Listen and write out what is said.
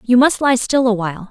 You must lie still a while.